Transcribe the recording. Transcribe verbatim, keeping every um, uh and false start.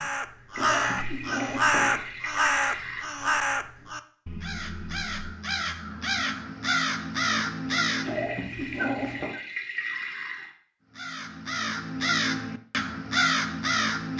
(no speech)